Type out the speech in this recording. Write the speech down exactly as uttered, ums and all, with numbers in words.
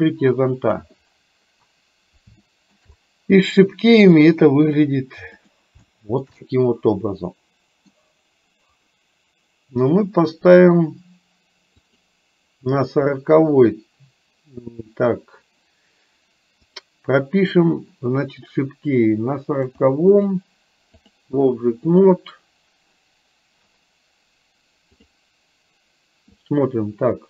вскрытие зонта. И с шипкеями это выглядит вот таким вот образом. Но мы поставим на сороковой. Так, пропишем, значит, шипкеи на сороковом. Object Mode. Смотрим, так.